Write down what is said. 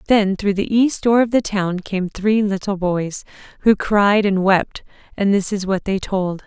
Then through the east door of the town came 3 little boys, who cried and wept, and this is what they told.